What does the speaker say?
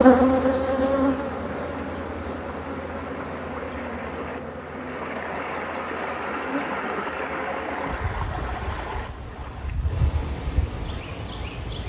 (no speech)